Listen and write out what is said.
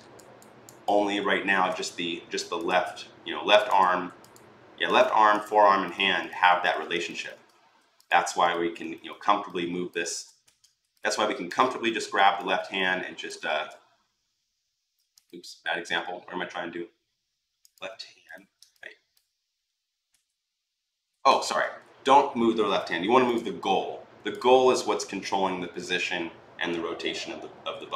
only right now just the left, left arm, forearm, and hand have that relationship. That's why we can comfortably move this. That's why we can comfortably just grab the left hand and just oops, bad example. What am I trying to do? Left hand. Right. Oh, sorry. Don't move the left hand. You want to move the goal. The goal is what's controlling the position and the rotation of the